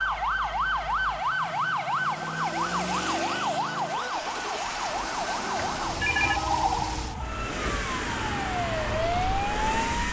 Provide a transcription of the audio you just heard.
(no speech)